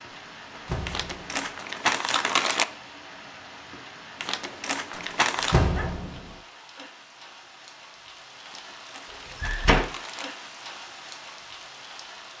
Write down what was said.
(no speech)